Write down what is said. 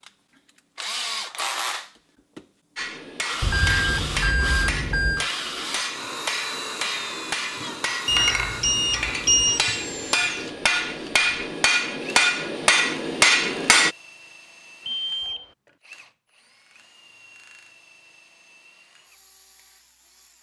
(no speech)